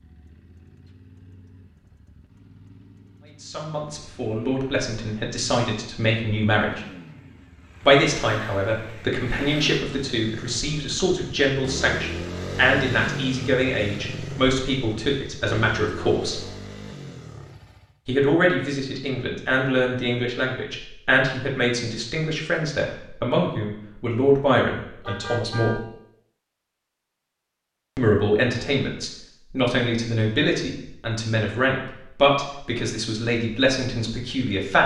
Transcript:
Some months before, Lord Blessington had decided to make a new marriage. By this time, however, the companionship of the two had received a sort of general sanction, and in that easygoing age, most people took it as a matter of course. He had already visited England and learned the English language, and he had made some distinguished friends there, among whom were Lord Byron and Thomas More. Memorable entertainments, not only to the nobility and to men of rank, but because this was Lady Blessington's peculiar fashion,